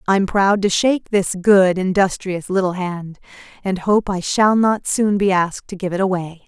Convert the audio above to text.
I'm proud to shake this good, industrious little hand, and hope I shall not soon be asked to give it away.